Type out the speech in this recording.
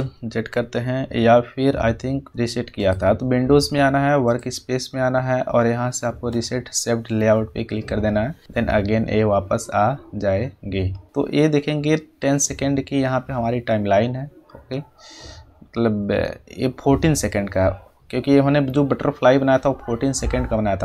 Jet करते हैं या फिर आई थिंक रीसेट किया था। तो विंडोज़ में आना है, वर्क स्पेस में आना है और यहाँ से आपको रीसेट सेव्ड लेआउट पे क्लिक कर देना है। देन अगेन ये वापस आ जाएगी। तो ये देखेंगे 10 सेकेंड की यहाँ पे हमारी टाइमलाइन है। ओके, मतलब ये 14 सेकेंड का, क्योंकि इन्होंने जो बटरफ्लाई बनाया था वो 14 सेकेंड का बनाया था।